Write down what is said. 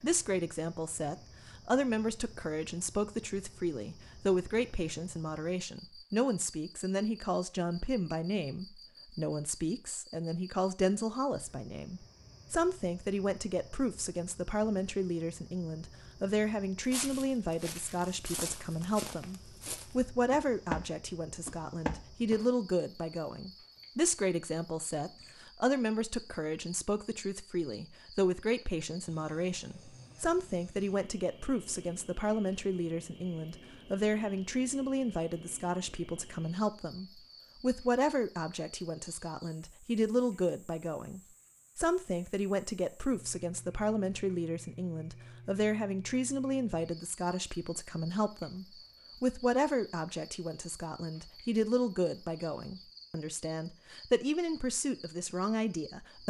This great example set, other members took courage and spoke the truth freely, though with great patience and moderation. No one speaks, and then he calls John Pym by name. No one speaks, and then he calls Denzil Hollis by name. Some think that he went to get proofs against the parliamentary leaders in England of their having treasonably invited the Scottish people to come and help them. With whatever object he went to Scotland, he did little good by going. This great example set, other members took courage and spoke the truth freely, though with great patience and moderation. Some think that he went to get proofs against the parliamentary leaders in England of their having treasonably invited the Scottish people to come and help them. With whatever object he went to Scotland, he did little good by going. Some think that he went to get proofs against the parliamentary leaders in England of their having treasonably invited the Scottish people to come and help them. With whatever object he went to Scotland, he did little good by going. Understand that even in pursuit of this wrong idea,